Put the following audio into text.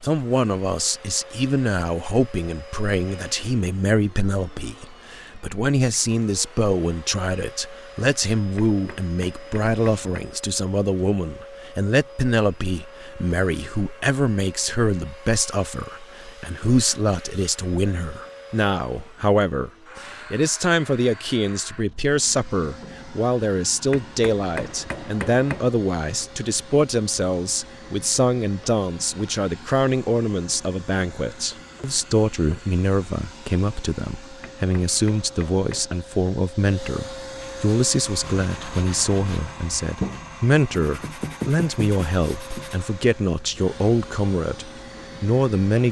Some one of us is even now hoping and praying that he may marry Penelope. But when he has seen this bow and tried it, let him woo and make bridal offerings to some other woman, and let Penelope marry whoever makes her the best offer, and whose lot it is to win her. Now, however, it is time for the Achaeans to prepare supper while there is still daylight, and then otherwise to disport themselves with song and dance, which are the crowning ornaments of a banquet. His daughter Minerva came up to them, having assumed the voice and form of Mentor. Ulysses was glad when he saw her and said, "Mentor, lend me your help, and forget not your old comrade, nor the many